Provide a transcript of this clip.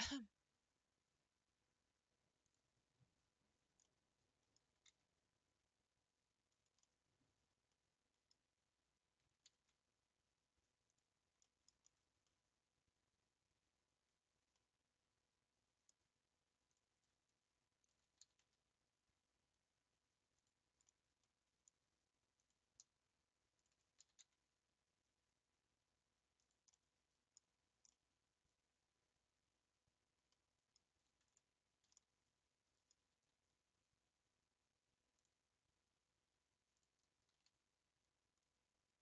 (no speech)